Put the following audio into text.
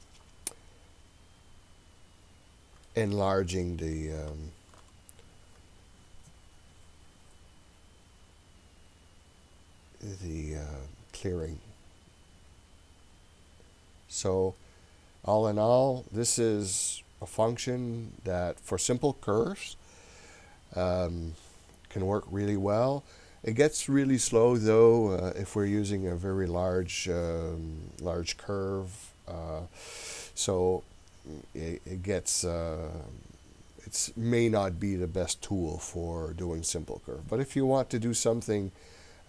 enlarging the clearing. So all in all, this is a function that for simple curves can work really well. It gets really slow though if we're using a very large curve. So it gets it may not be the best tool for doing simple curve. But if you want to do something